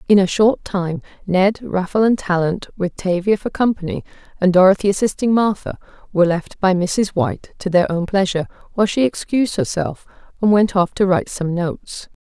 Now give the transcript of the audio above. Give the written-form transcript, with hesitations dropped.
In a short time, Ned, Raffle and Talent, with Tavia for company, and Dorothy assisting Martha, were left by Mrs. White to their own pleasure, while she excused herself and went off to write some notes.